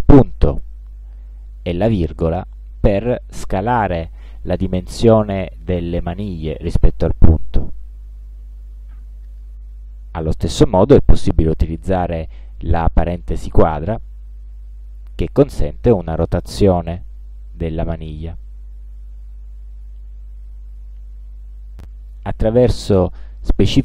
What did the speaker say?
punto e la virgola per scalare la dimensione delle maniglie rispetto al punto. Allo stesso modo è possibile utilizzare la parentesi quadra che consente una rotazione della maniglia. Attraverso specifici